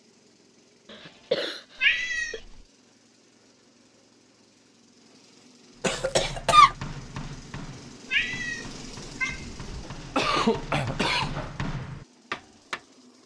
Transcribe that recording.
(no speech)